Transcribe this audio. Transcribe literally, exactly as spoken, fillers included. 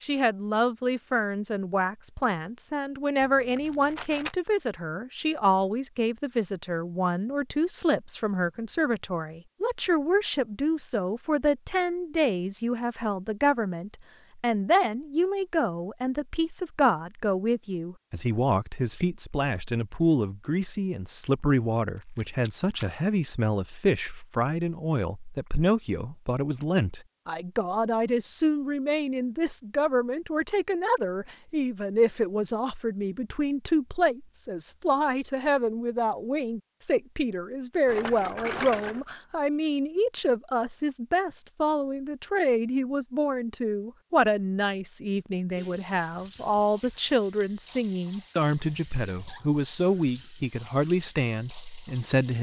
She had lovely ferns and wax plants, and whenever anyone came to visit her, she always gave the visitor one or two slips from her conservatory. "Let your worship do so for the ten days you have held the government, and then you may go, and the peace of God go with you." As he walked, his feet splashed in a pool of greasy and slippery water, which had such a heavy smell of fish fried in oil that Pinocchio thought it was Lent. "By God, I'd as soon remain in this government or take another, even if it was offered me between two plates, as fly to heaven without wing. Saint Peter is very well at Rome. I mean, each of us is best following the trade he was born to." What a nice evening they would have, all the children singing. Armed to Geppetto, who was so weak he could hardly stand, and said to him,